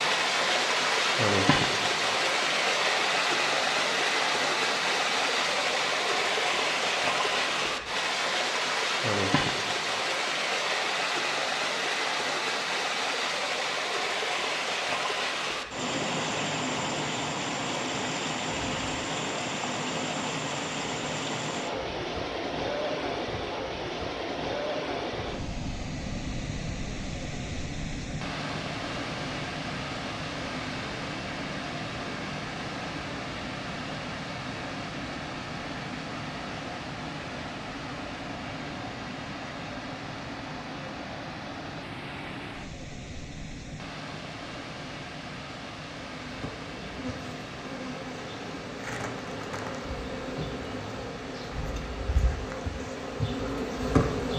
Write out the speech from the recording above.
(no speech)